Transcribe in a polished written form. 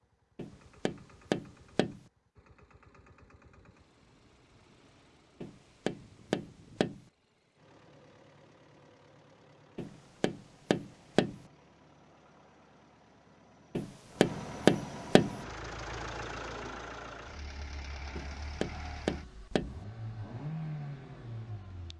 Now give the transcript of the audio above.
(no speech)